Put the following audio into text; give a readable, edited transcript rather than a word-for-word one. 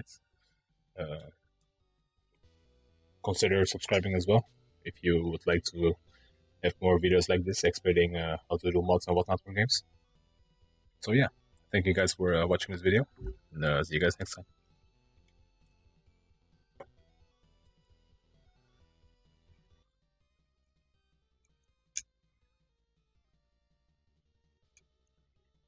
consider subscribing as well if you would like to have more videos like this explaining how to do mods and whatnot for games. So yeah, thank you guys for watching this video, and see you guys next time.